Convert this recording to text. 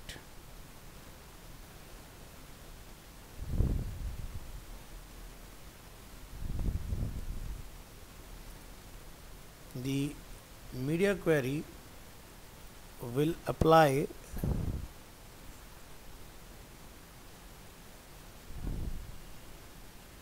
The media query will apply